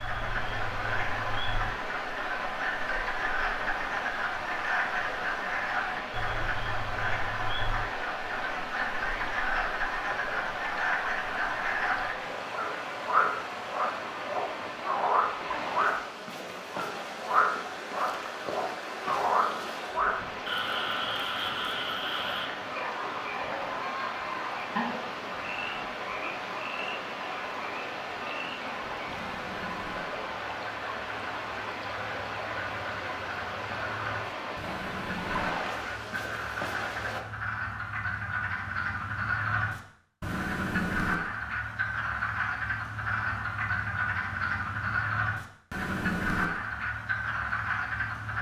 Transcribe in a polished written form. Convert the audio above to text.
(no speech)